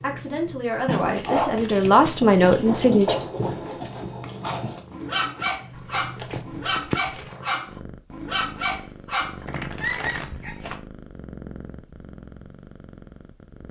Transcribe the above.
Accidentally or otherwise, this editor lost my note and signature.